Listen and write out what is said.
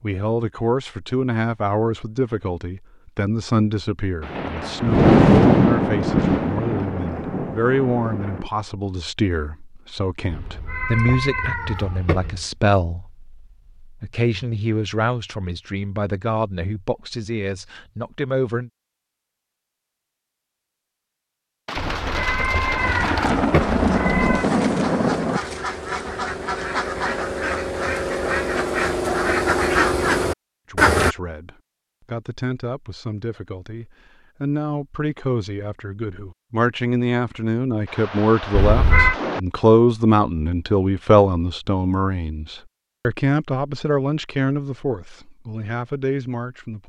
We held a course for 2.5 hours with difficulty, then the sun disappeared, and the snow blew in our faces with northerly wind. Very warm and impossible to steer, so camped. The music acted on him like a spell. Occasionally he was roused from his dream by the gardener, who boxed his ears, knocked him over and red. Got the tent up with some difficulty, and now pretty cozy after a good hoop. Marching in the afternoon, I kept more to the left and closed the mountain until we fell on the stone moraines. We are camped opposite our lunch cairn of the 4th, only half a day's march from the